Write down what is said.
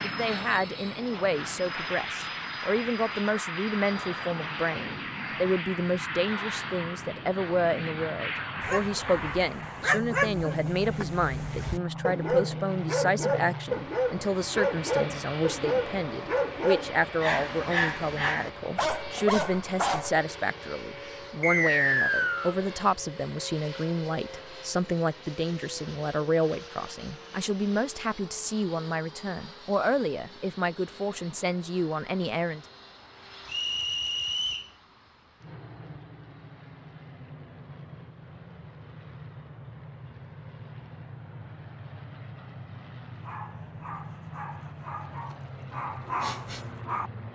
if they had in any way so progressed, or even got the most rudimentary form of brain, they would be the most dangerous things that ever were in the world. Before he spoke again, Sir Nathaniel had made up his mind that he must try to postpone decisive action until the circumstances on which they depended, which, after all, were only problematical, should have been tested satisfactorily, one way or another. Over the tops of them was seen a green light, something like the danger signal at a railway crossing. "I shall be most happy to see you on my return, or earlier, if my good fortune sends you on any errand."